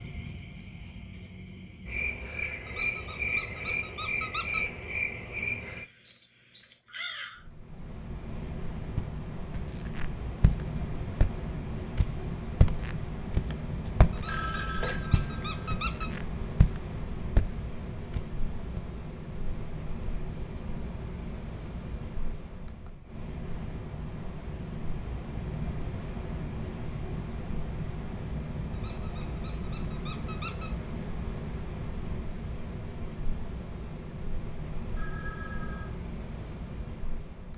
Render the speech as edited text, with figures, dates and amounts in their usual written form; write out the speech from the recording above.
(no speech)